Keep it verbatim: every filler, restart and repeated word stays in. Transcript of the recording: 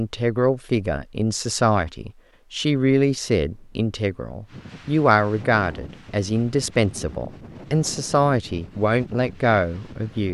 integral figure in society. She really said integral. You are regarded as indispensable, and society won't let go of you.